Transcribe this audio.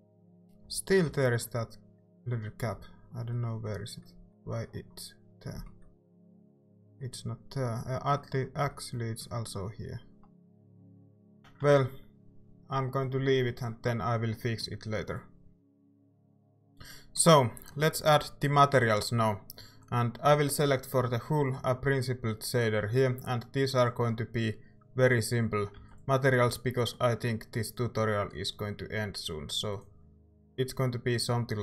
Still there is that leather cap. I don't know where is it. Why it's there? It's not there. Actually, it's also here. Well, I'm going to leave it and then I will fix it later. So let's add the materials now. And I will select for the hull a principled shader here, and these are going to be very simple materials because I think this tutorial is going to end soon. So it's going to be something